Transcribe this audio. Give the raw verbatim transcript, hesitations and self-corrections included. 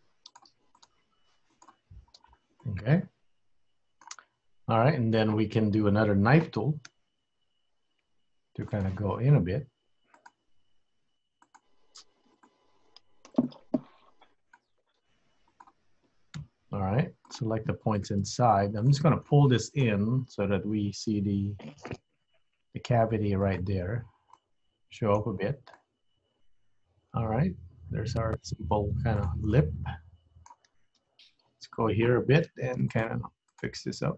Okay. All right, and then we can do another knife tool to kind of go in a bit. All right, select the points inside. I'm just going to pull this in so that we see the, the cavity right there show up a bit. All right, there's our simple kind of lip. Let's go here a bit and kind of fix this up.